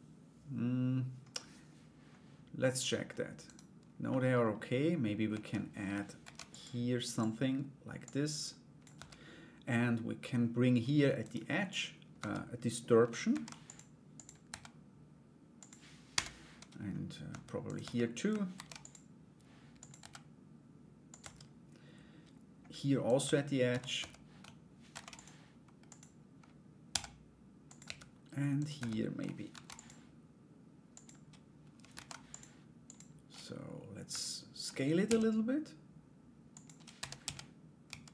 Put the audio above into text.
Let's check that. No, they are okay. Maybe we can add here something like this. And we can bring here at the edge a distortion. And probably here too. Here also at the edge. And here maybe. So let's scale it a little bit.